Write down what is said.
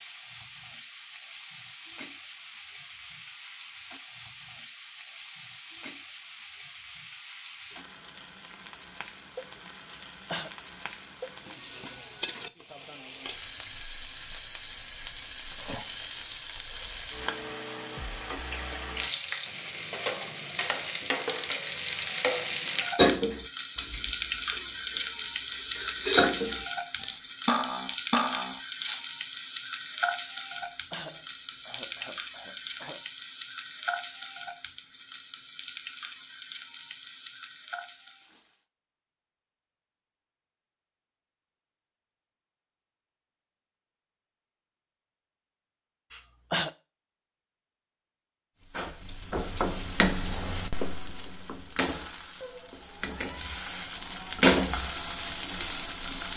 (no speech)